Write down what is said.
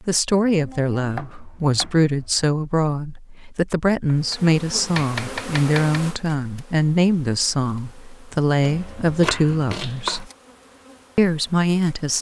The story of their love was bruited so abroad that the Bretons made a song in their own tongue and named this song The Lay of the Two Lovers. Here's my aunt